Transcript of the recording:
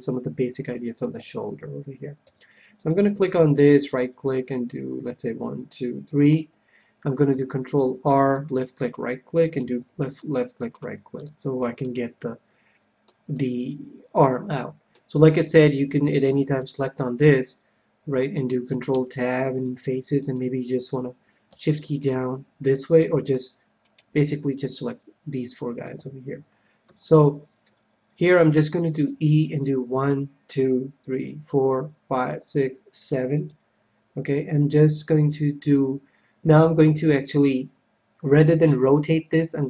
some of the basic ideas of the shoulder over here. So I'm going to click on this, right click, and do, let's say 1, 2, 3. I'm going to do Control R, left click, right click, and do left click, right click, so I can get the arm out. So like I said, you can at any time select on this, right, and do Control Tab and faces, and maybe you just want to Shift key down this way, or just basically just select these 4 guys over here. So here I'm just going to do E and do 1, 2, 3, 4, 5, 6, 7. Okay, I'm just going to do, now I'm going to actually, rather than rotate this, I'm